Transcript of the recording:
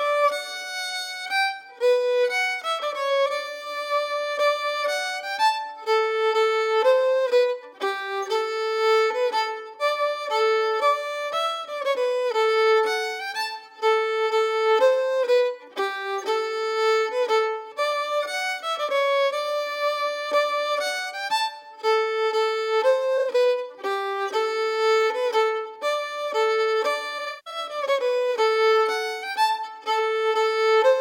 (no speech)